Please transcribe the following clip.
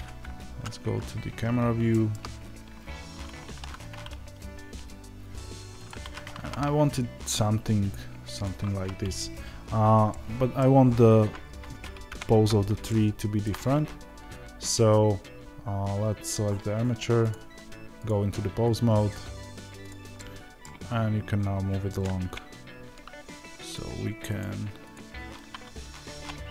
Let's go to the camera view. I wanted something like this, but I want the pose of the tree to be different. So let's select the armature, go into the pose mode, and you can now move it along. So we can